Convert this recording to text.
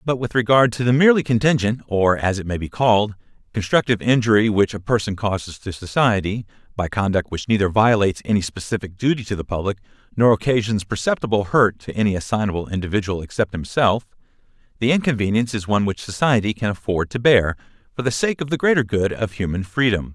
But with regard to the merely contingent, or as it may be called, constructive injury which a person causes to society by conduct which neither violates any specific duty to the public nor occasions perceptible hurt to any assignable individual except himself, the inconvenience is one which society can afford to bear for the sake of the greater good of human freedom.